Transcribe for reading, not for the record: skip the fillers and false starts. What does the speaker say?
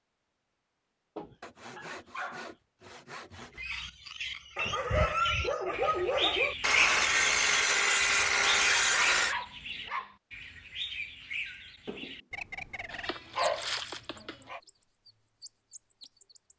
(no speech)